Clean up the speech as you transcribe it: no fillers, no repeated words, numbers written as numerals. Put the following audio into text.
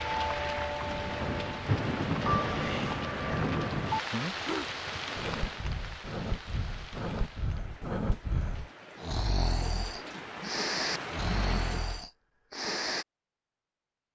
(no speech)